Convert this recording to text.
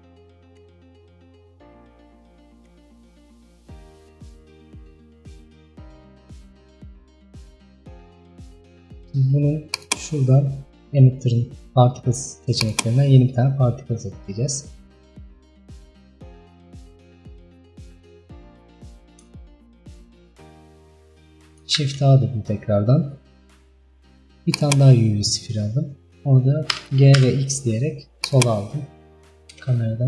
Bunu şuradan Emitter'ın Particles seçeneklerinden yeni bir tane Particles ekleyeceğiz. Shift A dedim tekrardan. Bir tane daha UV sphere aldım. Onu da G ve X diyerek sola aldım kameradan.